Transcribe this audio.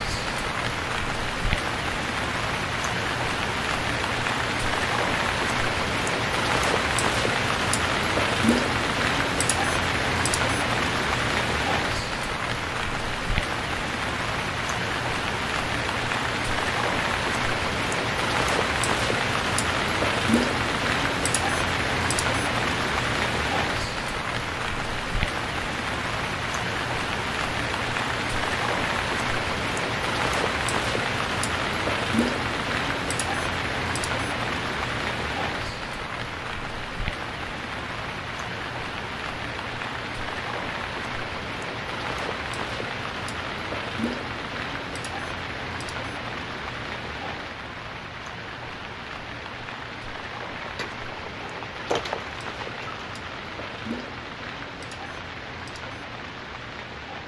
(no speech)